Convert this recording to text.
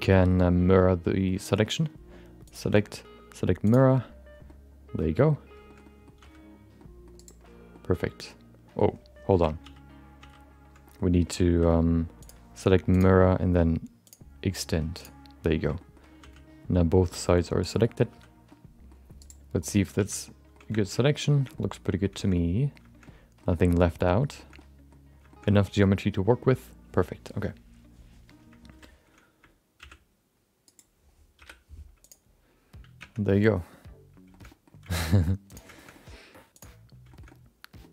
can mirror the selection. Select mirror. There you go. Perfect. Oh, hold on. We need to select mirror and then extend. There you go. Now both sides are selected. Let's see if that's a good selection. Looks pretty good to me. Nothing left out. Enough geometry to work with. Perfect. Okay. There you go.